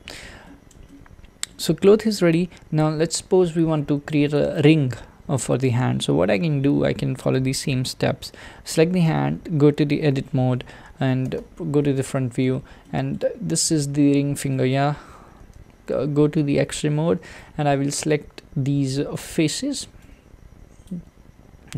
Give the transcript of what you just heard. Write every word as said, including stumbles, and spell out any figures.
So cloth is ready. Now let's suppose we want to create a ring for the hand. So what I can do, I can follow the same steps. Select the hand, go to the edit mode and go to the front view, and this is the ring finger. Yeah, go to the X-ray mode and I will select these faces.